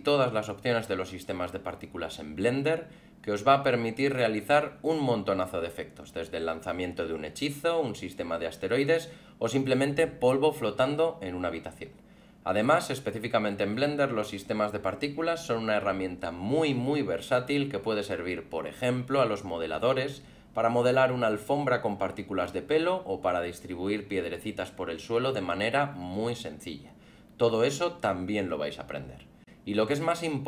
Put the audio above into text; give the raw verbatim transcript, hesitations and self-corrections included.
todas las opciones de los sistemas de partículas en Blender, que os va a permitir realizar un montonazo de efectos, desde el lanzamiento de un hechizo, un sistema de asteroides o simplemente polvo flotando en una habitación. Además, específicamente en Blender, los sistemas de partículas son una herramienta muy muy versátil que puede servir, por ejemplo, a los modeladores para modelar una alfombra con partículas de pelo o para distribuir piedrecitas por el suelo de manera muy sencilla. Todo eso también lo vais a aprender. Y lo que es más importante,